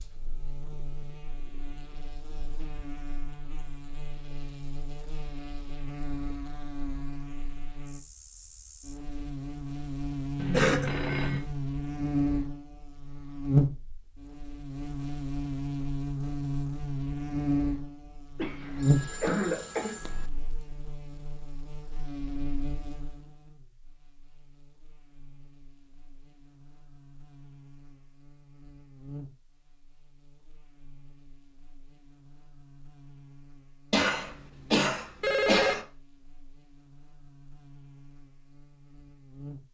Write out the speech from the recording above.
(no speech)